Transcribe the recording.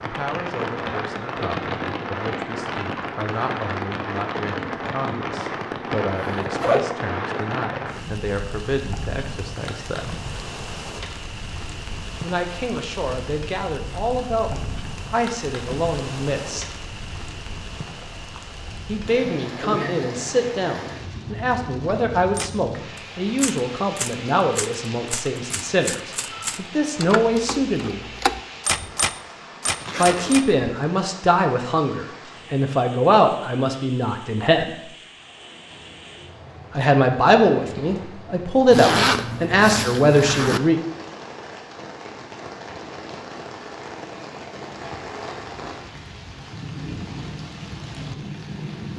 The powers over personal property of which we speak are not only not granted to Congress, but are in express terms denied, and they are forbidden to exercise them. When I came ashore, they gathered all about me, I sitting alone in the midst. He bade me come in and sit down, and asked me whether I would smoke, a usual compliment nowadays amongst saints and sinners, but this no way suited me. If I keep in, I must die with hunger, and if I go out, I must be knocked in head. I had my Bible with me. I pulled it out and asked her whether she would read.